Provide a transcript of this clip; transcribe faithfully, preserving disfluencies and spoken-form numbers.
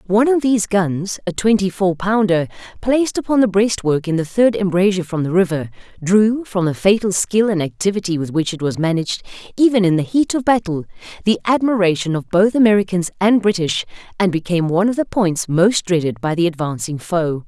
One of these guns, a twenty-four pounder, placed upon the breastwork in the third embrasure from the river, drew, from the fatal skill and activity with which it was managed, even in the heat of battle, the admiration of both Americans and British, and became one of the points most dreaded by the advancing foe.